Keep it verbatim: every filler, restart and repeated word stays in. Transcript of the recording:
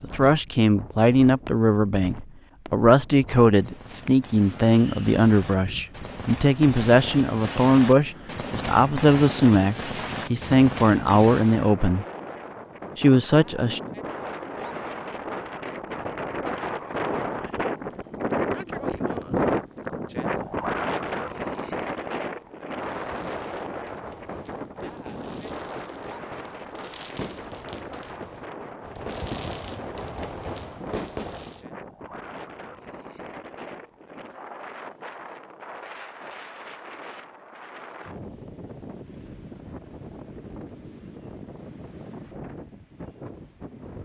The thrush came gliding up the river bank, a rusty-coated, sneaking thing of the underbrush, and taking possession of a thorn bush just opposite of the sumac, he sang for an hour in the open. She was such a sh-